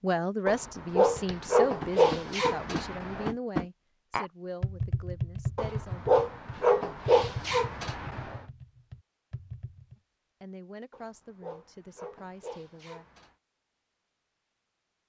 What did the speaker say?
"Well, the rest of you seemed so busy that we thought we should only be in the way," said Will with a glibness that is on. And they went across the room to the surprise table where